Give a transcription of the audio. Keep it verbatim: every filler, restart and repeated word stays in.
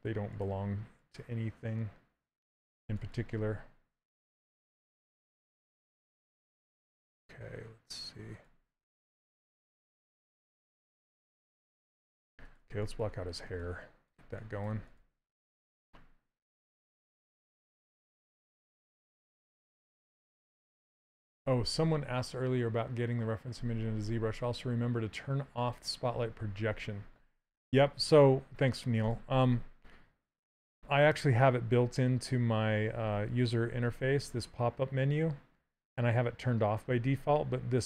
They don't belong to anything in particular. Okay, let's see. Okay, let's block out his hair. Get that going. Oh, someone asked earlier about getting the reference image into ZBrush. Also remember to turn off the spotlight projection. Yep, so thanks, Neil. Um, I actually have it built into my uh, user interface, this pop-up menu, and I have it turned off by default, but this